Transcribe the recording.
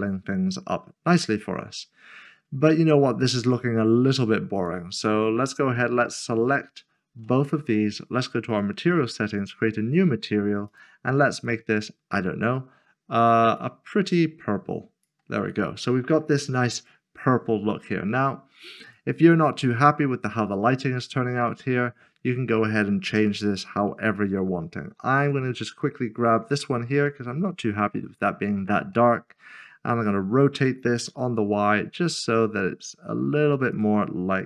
things up nicely for us. But you know what? This is looking a little bit boring. So let's go ahead. Let's select both of these. Let's go to our material settings, create a new material, and let's make this, I don't know, a pretty purple. There we go. So we've got this nice purple look here. Now, if you're not too happy with how the lighting is turning out here, you can go ahead and change this however you're wanting. I'm going to just quickly grab this one here because I'm not too happy with that being that dark. And I'm going to rotate this on the Y just so that it's a little bit more like